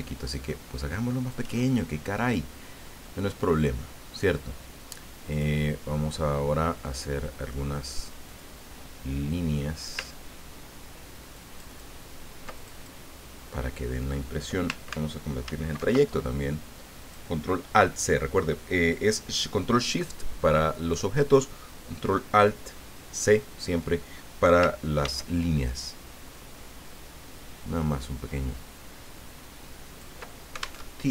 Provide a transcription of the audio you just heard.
chiquito, así que pues hagámoslo más pequeño, que caray, no es problema, ¿cierto? Vamos ahora a hacer algunas líneas para que den una impresión. Vamos a convertirlas en trayecto también. Control Alt C, recuerde, es Control Shift para los objetos, Control Alt C siempre para las líneas. Nada más un pequeño